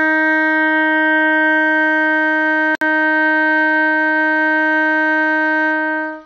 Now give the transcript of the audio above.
(no speech)